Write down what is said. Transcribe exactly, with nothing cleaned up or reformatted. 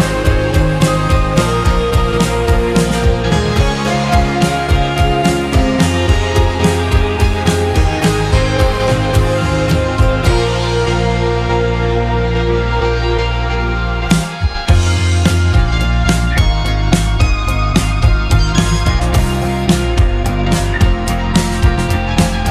(no speech)